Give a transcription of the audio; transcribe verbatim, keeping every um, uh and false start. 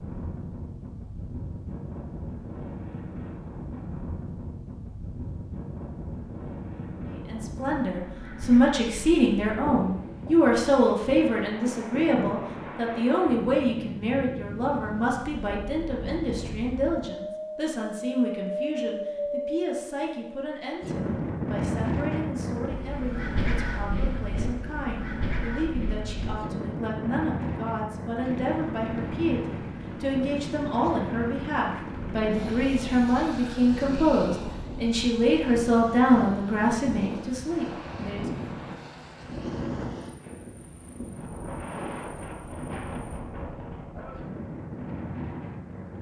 And splendor, so much exceeding their own. You are so ill-favored and disagreeable that the only way you can merit your lover must be by dint of industry and diligence. This unseemly confusion, the pious Psyche put an end to by separating and sorting everything in its proper place and kind, believing that she ought to neglect none of the gods, but endeavored by her piety to engage them all in her behalf. By degrees her mind became composed, and she laid herself down on the grassy bank to sleep.